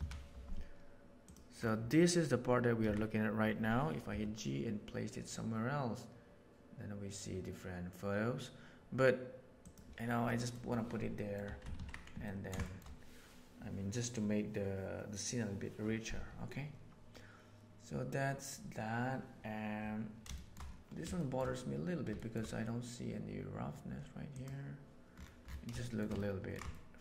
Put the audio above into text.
So this is the part that we are looking at right now. If I hit G and place it somewhere else, then we see different photos. But you know, I just want to put it there, and then just to make the scene a bit richer. Okay, so that's that. And this one bothers me a little bit because I don't see any roughness right here. It just look a little bit